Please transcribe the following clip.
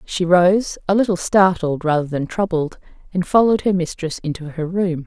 She rose, a little startled rather than troubled, and followed her mistress into her room.